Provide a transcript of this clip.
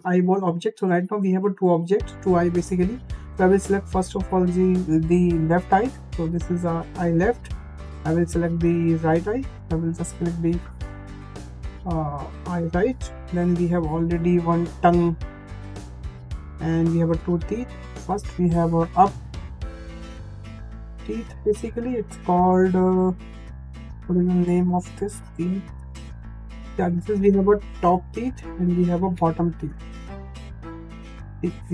eyeball object. So right now we have two objects, two eye basically. So I will select first of all the left eye. So this is eye left. I will select the right eye. I will just click the eye right. Then we have already one tongue and we have two teeth. First we have up teeth basically. It's called what is the name of this teeth? Yeah, this is we have a top teeth and we have a bottom teeth.